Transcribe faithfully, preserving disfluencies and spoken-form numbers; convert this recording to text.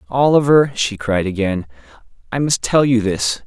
"Oliver," she cried again, "I must tell you this.